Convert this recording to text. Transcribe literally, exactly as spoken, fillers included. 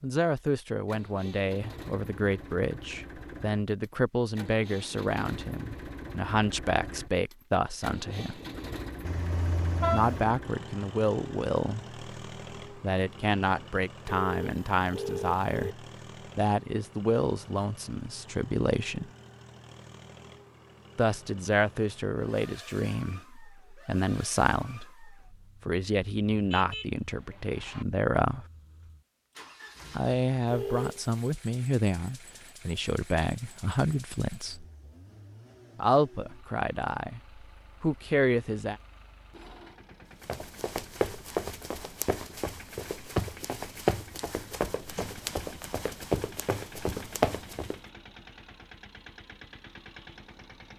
Zarathustra went one day over the great bridge. Then did the cripples and beggars surround him, and a hunchback spake thus unto him. Not backward can the will will, that it cannot break time and time's desire. That is the will's lonesomest tribulation. Thus did Zarathustra relate his dream, and then was silent, for as yet he knew not the interpretation thereof. I have brought some with me, here they are. And he showed a bag, a hundred flints. Alpa, cried I, who carrieth his axe?